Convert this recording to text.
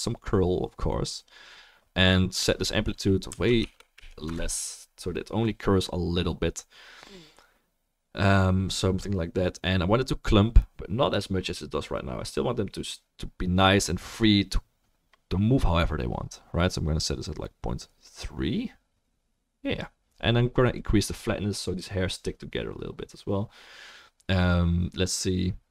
some curl, of course, and set this amplitude way less so that it only curls a little bit. Something like that. And I want it to clump, but not as much as it does right now. I still want them to be nice and free to move however they want, right? So I'm going to set this at like 0.3. Yeah. And I'm going to increase the flatness so these hairs stick together a little bit as well. Let's see.